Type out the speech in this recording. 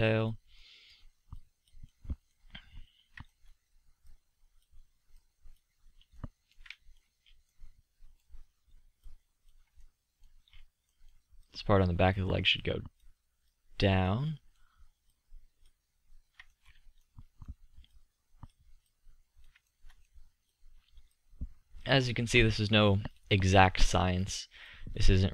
tail. This part on the back of the leg should go down. As you can see, this is no exact science. This isn't